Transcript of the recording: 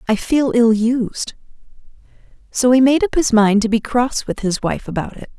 I feel ill-used." So he made up his mind to be cross with his wife about it.